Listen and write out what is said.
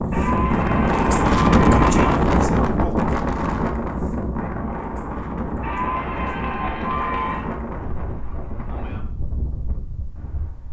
(no speech)